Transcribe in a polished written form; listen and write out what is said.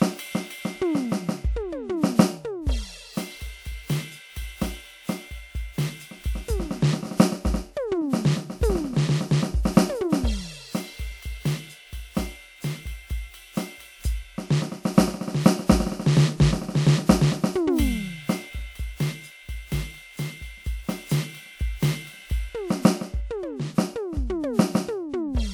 (no speech)